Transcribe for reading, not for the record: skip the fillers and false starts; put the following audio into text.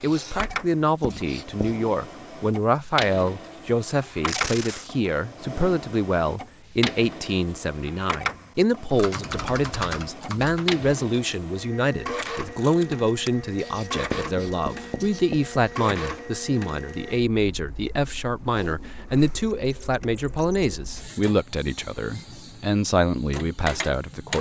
It was practically a novelty to New York when Raphael Josephi played it here superlatively well in 1879. In the Poles of departed times, manly resolution was united with glowing devotion to the object of their love. Read the E-flat minor, the C minor, the A major, the F-sharp minor, and the 2 A-flat major polonaises. We looked at each other, and silently we passed out of the court.